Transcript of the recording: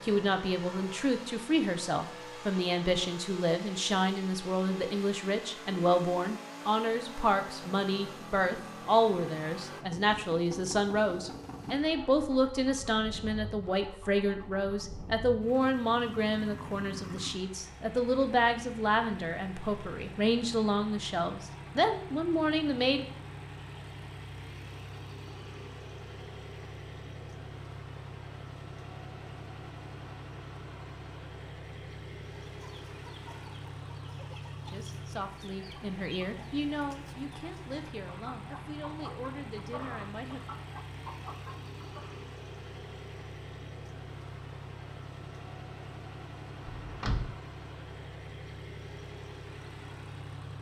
He would not be able in truth to free herself from the ambition to live and shine in this world of the English rich and well-born. Honors, parks, money, birth, all were theirs, as naturally as the sun rose. And they both looked in astonishment at the white, fragrant rose, at the worn monogram in the corners of the sheets, at the little bags of lavender and potpourri ranged along the shelves. Then, one morning, the maid... softly in her ear. You know, you can't live here alone. If we'd only ordered the dinner, I might have...